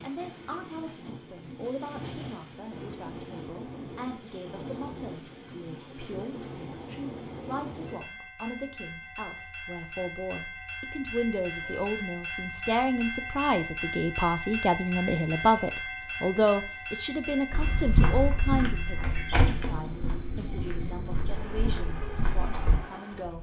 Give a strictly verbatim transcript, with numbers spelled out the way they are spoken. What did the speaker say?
And then Aunt Alice left them all about King Arthur and his round table, and gave us the motto, Live pure, speak true, right the wrong, honour the king, else wherefore born. The vacant windows of the old mill seemed staring in surprise at the gay party gathering on the hill above it, although it should have been accustomed to all kinds of impediments by this time, considering the number of generations it was wont to come and go.